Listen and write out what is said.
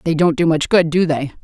They don't do much good, do they?